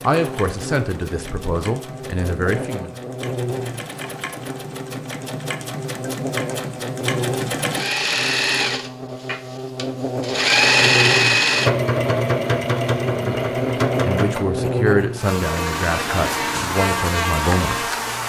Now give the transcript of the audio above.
I of course assented to this proposal, and in a very few minutes. Which were secured at sundown in the grass hut, one corner of my boma.